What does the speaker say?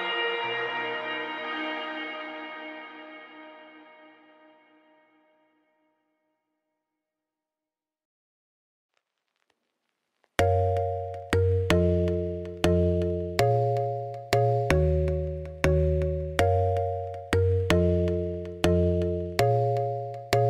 (no speech)